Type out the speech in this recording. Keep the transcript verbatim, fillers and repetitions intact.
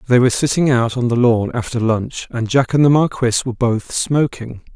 They were sitting out on the lawn after lunch, and Jack and the Marquis were both smoking.